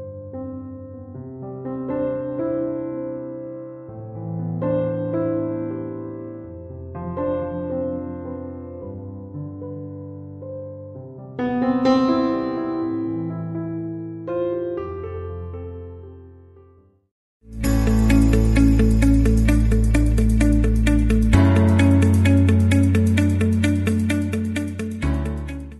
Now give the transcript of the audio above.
(no speech)